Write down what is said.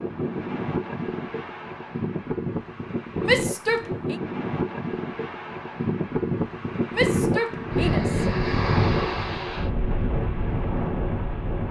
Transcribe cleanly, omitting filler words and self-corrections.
Mr. Penis.